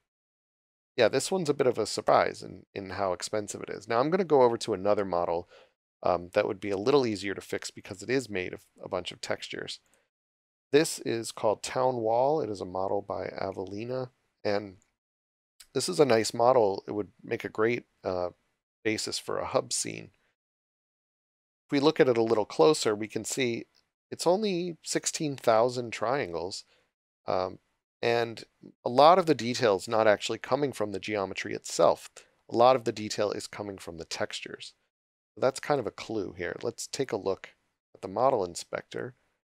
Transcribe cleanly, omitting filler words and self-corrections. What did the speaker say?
yeah, this one's a bit of a surprise in how expensive it is. Now I'm going to go over to another model that would be a little easier to fix because it is made of a bunch of textures. This is called Town Wall. It is a model by Avelina, and this is a nice model. It would make a great basis for a hub scene. If we look at it a little closer, we can see it's only 16,000 triangles, and a lot of the detail is not actually coming from the geometry itself. A lot of the detail is coming from the textures. So that's kind of a clue here. Let's take a look at the model inspector.